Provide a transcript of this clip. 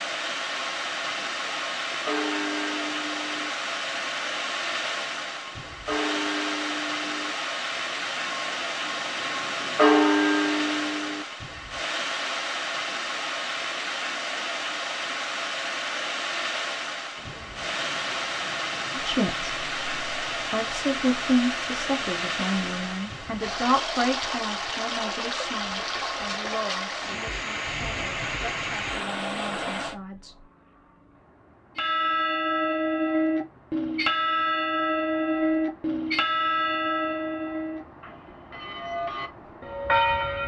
Clouds are looking to settle behind me now, and a dark grey cloud came over the sun and long, significant shadows swept up along the mountain sides.